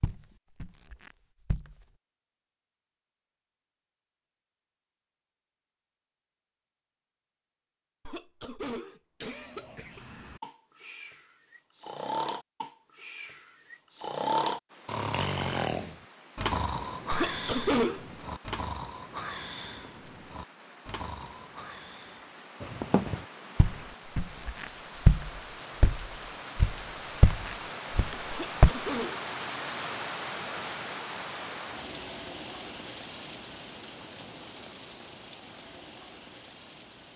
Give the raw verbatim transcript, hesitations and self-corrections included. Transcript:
(no speech)